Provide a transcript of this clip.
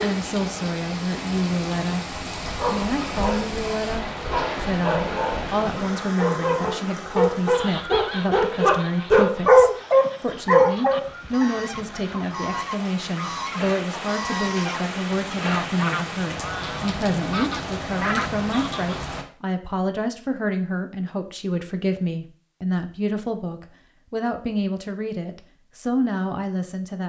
I'm so sorry I hurt you, Violetta." "May I call you Violetta?" said I, all at once remembering that she had called me Smith without the customary prefix. Fortunately, no notice was taken of the exclamation, though it was hard to believe that her words had not been overheard, and presently, recovering from my fright, I apologized for hurting her and hoped she would forgive me. In that beautiful book, without being able to read it, so now I listened to that